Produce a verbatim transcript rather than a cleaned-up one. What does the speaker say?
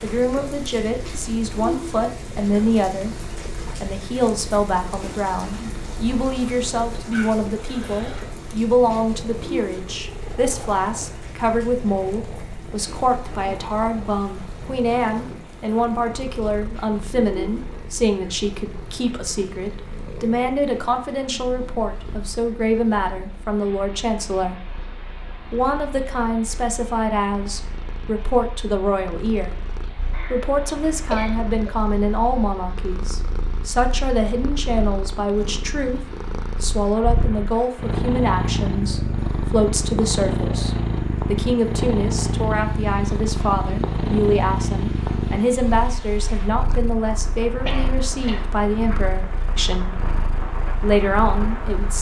The groom of the gibbet seized one foot and then the other, and the heels fell back on the ground. You believe yourself to be one of the people. You belong to the peerage. This flask, covered with mold, was corked by a tarred bum. Queen Anne, in one particular unfeminine, seeing that she could keep a secret, demanded a confidential report of so grave a matter from the Lord Chancellor, one of the kind specified as report to the royal ear. Reports of this kind have been common in all monarchies. Such are the hidden channels by which truth, swallowed up in the gulf of human actions, floats to the surface. The king of Tunis tore out the eyes of his father, Uli Assem, and his ambassadors have not been the less favorably received by the emperor. Later on, it would